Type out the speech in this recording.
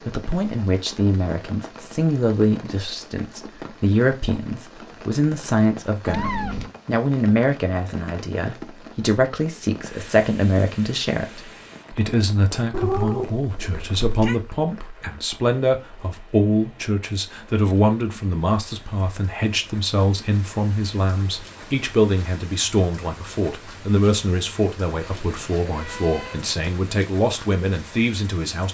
but the point in which the Americans singularly distanced the Europeans was in the science of gunnery. Now when an American has an idea, he directly seeks a second American to share it. It is an attack upon all churches, upon the pomp and splendor of all churches that have wandered from the Master's path and hedged themselves in from his lambs. Each building had to be stormed like a fort, and the mercenaries fought their way upward floor by floor. Insane would take lost women and thieves into his house